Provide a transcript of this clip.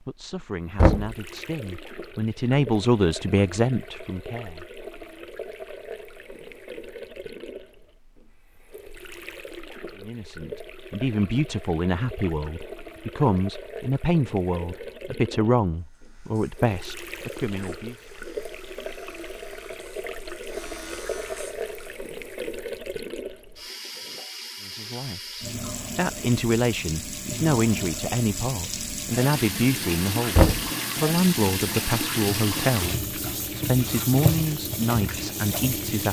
But suffering has an added sting when it enables others to be exempt from care. Innocent and even beautiful in a happy world becomes, in a painful world, a bitter wrong, or at best, a criminal beauty. Life. That interrelation is no injury to any part, and an added beauty in the whole. The landlord of the pastoral hotel spends his mornings, nights, and eats his